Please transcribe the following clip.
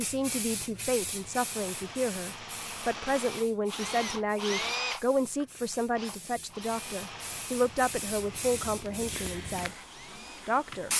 She seemed to be too faint and suffering to hear her, but presently when she said to Maggie, "Go and seek for somebody to fetch the doctor," he looked up at her with full comprehension and said, "Doctor,